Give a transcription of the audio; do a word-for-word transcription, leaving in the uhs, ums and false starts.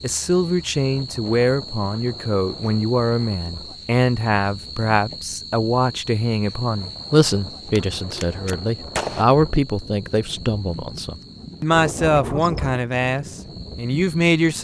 a silver chain to wear upon your coat when you are a man, and have, perhaps, a watch to hang upon it. Listen, Peterson said hurriedly. Our people think they've stumbled on something. Myself one kind of ass, and you've made yourself